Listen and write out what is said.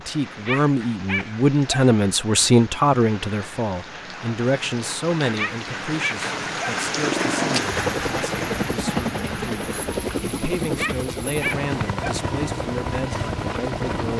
antique, worm-eaten wooden tenements were seen tottering to their fall, in directions so many and capricious that scarcely seemed. Paving stones lay at random, displaced from their beds by the gently growing